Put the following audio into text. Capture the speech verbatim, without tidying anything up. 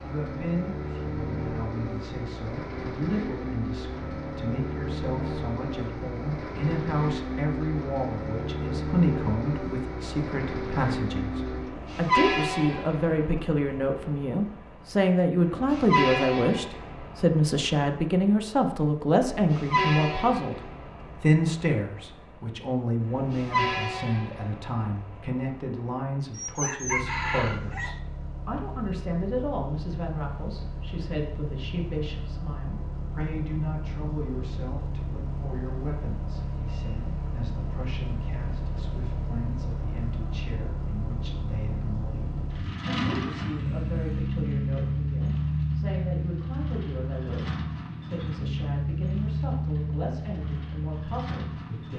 You have been, if you allow me to say so, delivered in the Spirit to make yourself so much at home in a house every wall of which is honeycombed with secret passages. I did receive a very peculiar note from you, saying that you would gladly do as I wished, said Missus Shadd, beginning herself to look less angry and more puzzled. Thin stairs, which only one man can ascend at a time, connected lines of tortuous corridors. I don't understand it at all, Missus Van Raffles, she said with a sheepish smile. Pray do not trouble yourself to look for your weapons, he said, as the Prussian cast a swift glance at the empty chair in which they had been laid. I did receive a very peculiar note from you, saying that you would gladly do as I wished, said Missus Shadd, beginning herself to look less angry and more puzzled.